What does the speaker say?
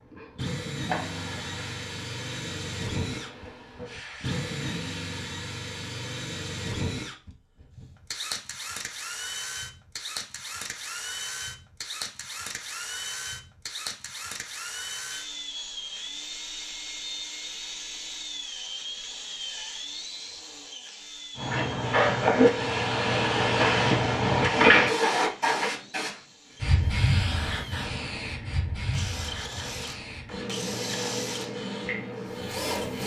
(no speech)